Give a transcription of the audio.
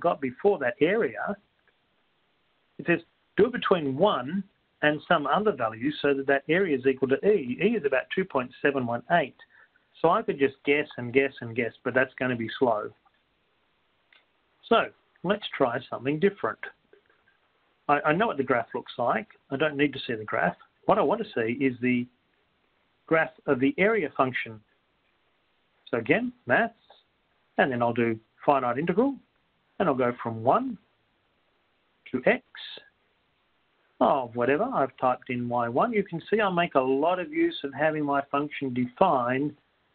got before that area, it says do it between 1 and some other value so that area is equal to E. E is about 2.718. So I could just guess and guess and guess, but that's going to be slow. So let's try something different. I know what the graph looks like. I don't need to see the graph. What I want to see is the graph of the area function. So again, maths, and then I'll do finite integral, and I'll go from 1 to x of whatever. I've typed in y1. You can see I make a lot of use of having my function defined